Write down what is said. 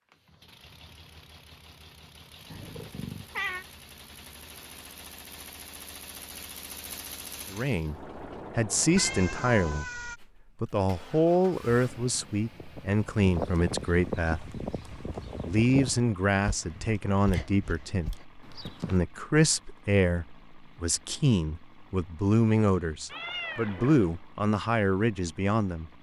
The rain had ceased entirely, but the whole earth was sweet and clean from its great bath. Leaves and grass had taken on a deeper tint, and the crisp air was keen with blooming odors, but blue on the higher ridges beyond them,